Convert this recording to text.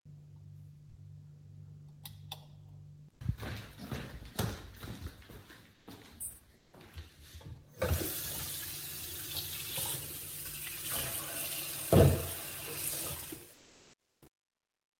(no speech)